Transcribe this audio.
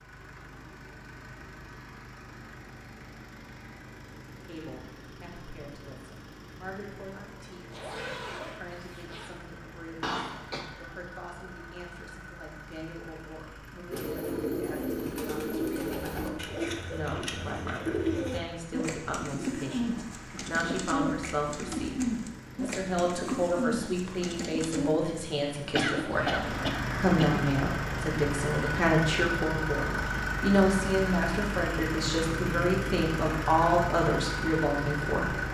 Cable, can't compare to this. Margaret Ford teach, trying to give us something to breathe. The her thoughts would be answered something like Daniel will work. No, standing still with the utmost patience. Now she found herself received. Mr. Hill took hold of her sweet, pleading face in both his hands and kissed her forehead. "Come, young man," said Dixon with a kind of cheerful warmth. "You know, seeing Master Frederick is just the very thing of all others you're longing for.